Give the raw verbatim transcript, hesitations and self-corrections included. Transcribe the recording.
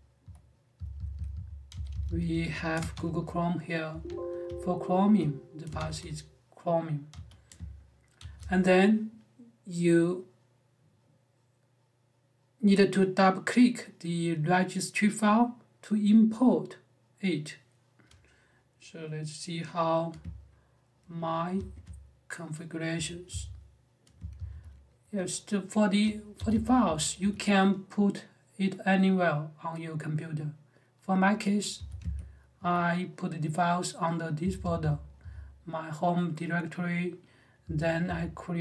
We have Google Chrome here. For Chromium, the path is Chromium. And then you need to double click the registry file to import it. So let's see how my configurations. Yes, the, for the for the files you can put it anywhere on your computer. For my case, I put the files under this folder, my home directory. Then I create